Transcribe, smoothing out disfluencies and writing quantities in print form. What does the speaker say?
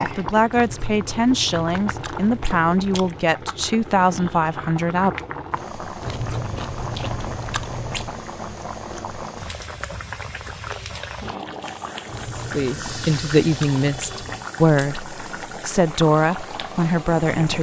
If the blackguards pay 10 shillings in the pound, you will get 2,500 up. Into the evening mist. Word, said Dora, when her brother entered